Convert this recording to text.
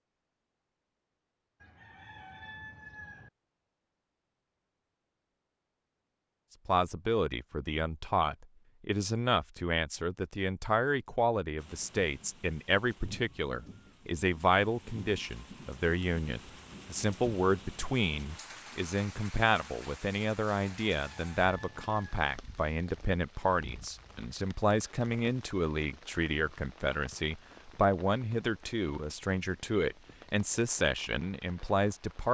Plausibility for the untaught. It is enough to answer that the entire equality of the States in every particular is a vital condition of their union. The simple word "between" is incompatible with any other idea than that of a compact by independent parties, and implies coming into a league, treaty, or confederacy by one hitherto a stranger to it, and secession implies departure